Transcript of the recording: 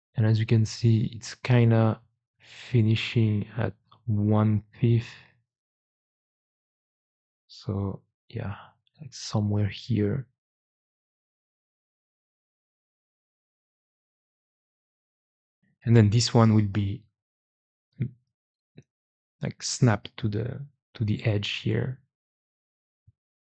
And as you can see, it's kind of finishing at 1/5. So yeah, like somewhere here. And then this one will be like snapped to the edge here.